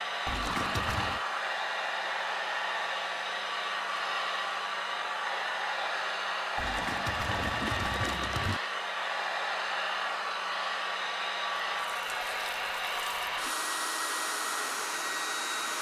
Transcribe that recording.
(no speech)